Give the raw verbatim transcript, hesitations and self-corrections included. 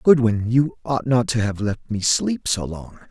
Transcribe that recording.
Goodwin, you ought not to have left me sleep so long.